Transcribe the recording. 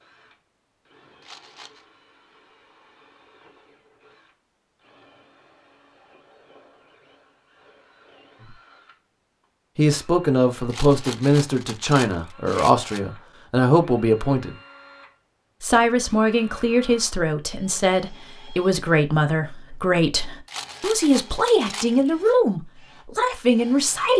He is spoken of for the post of Minister to China, or Austria, and I hope will be appointed. Cyrus Morgan cleared his throat and said, "It was great, Mother, great." Lucy is play-acting in the room, laughing and reciting